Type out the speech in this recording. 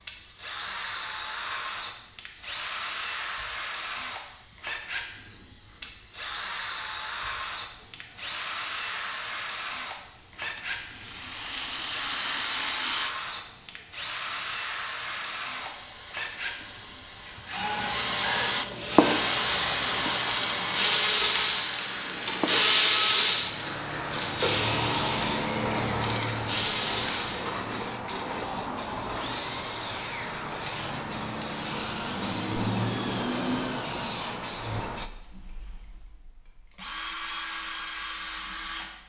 (no speech)